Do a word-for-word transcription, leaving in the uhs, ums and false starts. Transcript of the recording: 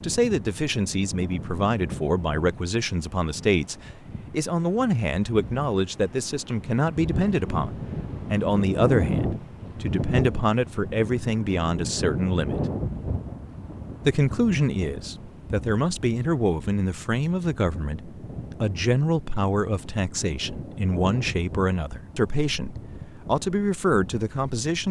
To say that deficiencies may be provided for by requisitions upon the states is on the one hand to acknowledge that this system cannot be depended upon, and on the other hand, to depend upon it for everything beyond a certain limit. The conclusion is that there must be interwoven in the frame of the government a general power of taxation in one shape or another. Usurpation ought to be referred to the composition